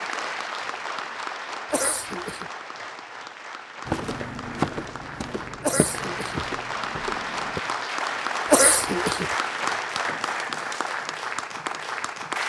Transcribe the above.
(no speech)